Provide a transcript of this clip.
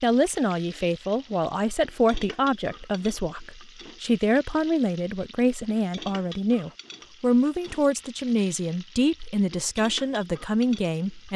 Now listen, all ye faithful, while I set forth the object of this walk." She thereupon related what Grace and Anne already knew. We're moving towards the gymnasium, deep in the discussion of the coming game,